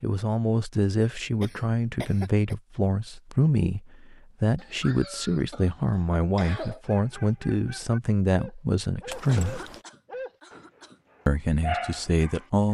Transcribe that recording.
It was almost as if she were trying to convey to Florence through me that she would seriously harm my wife if Florence went to something that was an extreme. American has to say that all